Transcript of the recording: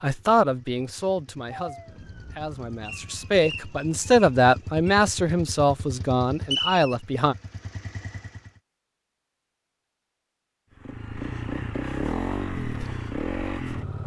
I thought of being sold to my husband, as my master spake, but instead of that, my master himself was gone, and I left behind.